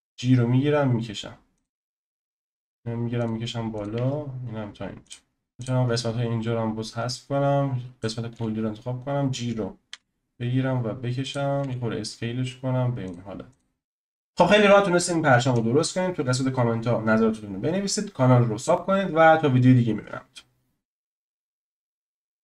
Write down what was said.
جی رو میگیرم میکشم، میکشم بالا، اینم تا اینجا. میتونم قسمت های اینجا رو هم باز حذف کنم، قسمت کلی رو انتخاب کنم، جی رو بگیرم و بکشم، یه خورده اسکیلش کنم به این حالت. خب خیلی راحت تونستیم این پرچم رو درست کنیم. تو قسمت کامنت ها نظراتتون رو بنویسید، کانال رو ساب کنید و تا ویدیو دیگه میبینم.